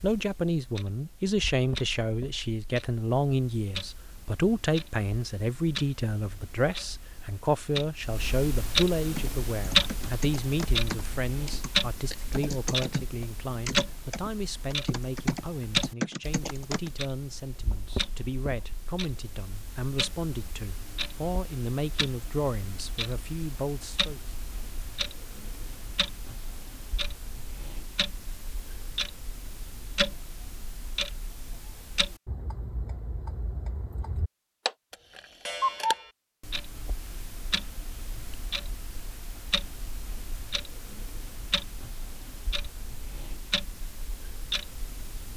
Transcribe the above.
No Japanese woman is ashamed to show that she is getting along in years, but all take pains that every detail of the dress and coiffure shall show the full age of the wearer. At these meetings of friends, artistically or poetically inclined, the time is spent in making poems and exchanging witty turns sentiments, to be read, commented on, and responded to, or in the making of drawings with a few bold strokes.